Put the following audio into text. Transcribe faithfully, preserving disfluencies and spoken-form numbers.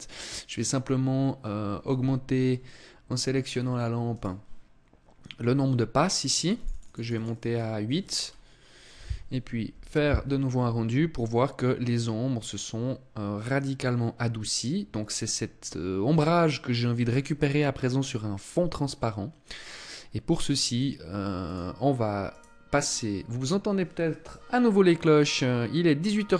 Je vais simplement euh, augmenter en sélectionnant la lampe le nombre de passes ici, que je vais monter à huit. Et puis faire de nouveau un rendu pour voir que les ombres se sont euh, radicalement adoucies. Donc c'est cet euh, ombrage que j'ai envie de récupérer à présent sur un fond transparent. Et pour ceci, euh, on va passer... Vous entendez peut-être à nouveau les cloches. Il est dix-huit heures